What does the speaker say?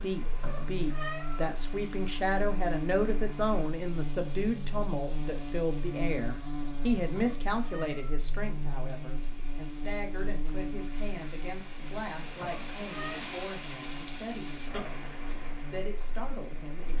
Beat, beat. That sweeping shadow had a note of its own in the subdued tumult that filled the air. He had miscalculated his strength, however, and staggered and put his hand against the glass-like pane before him to steady himself. That it startled him